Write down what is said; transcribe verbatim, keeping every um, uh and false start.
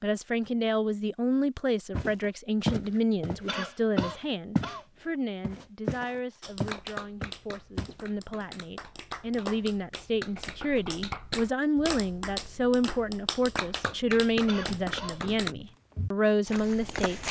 But as Frankendale was the only place of Frederick's ancient dominions which was still in his hand, Ferdinand, desirous of withdrawing his forces from the Palatinate, and of leaving that state in security, was unwilling that so important a fortress should remain in the possession of the enemy. Arose among the states